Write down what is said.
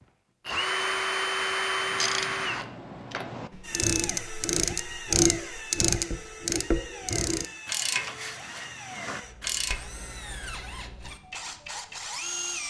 (no speech)